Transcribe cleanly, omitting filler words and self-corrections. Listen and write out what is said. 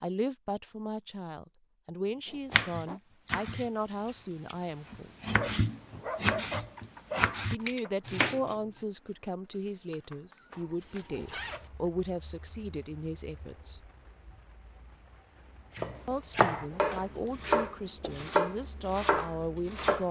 I live but for my child, and when she is gone, I care not how soon I am called. He knew that before answers could come to his letters, he would be dead, or would have succeeded in his efforts. Charles Stevens, like all true Christians, in this dark hour went to God